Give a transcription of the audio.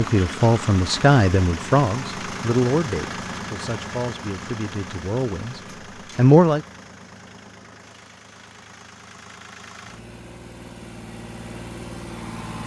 likely to fall from the sky than would frogs, little or big, will such falls be attributed to whirlwinds, and more like